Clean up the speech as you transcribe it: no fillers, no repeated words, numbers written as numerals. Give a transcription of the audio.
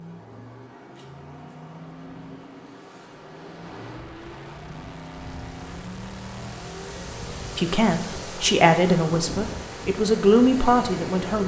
"If you can," she added in a whisper. It was a gloomy party that went home